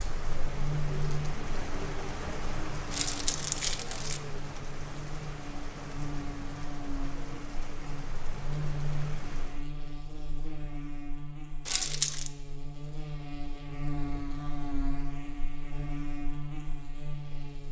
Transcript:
(no speech)